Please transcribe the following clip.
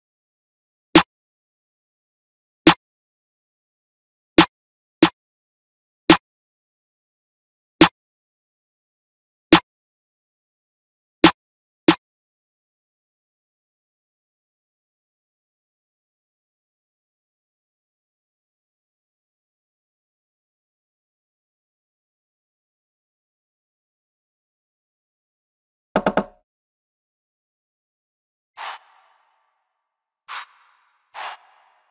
(no speech)